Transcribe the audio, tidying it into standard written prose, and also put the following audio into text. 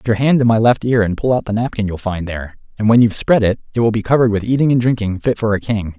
Put your hand in my left ear and pull out the napkin you'll find there, and when you've spread it, it will be covered with eating and drinking fit for a king.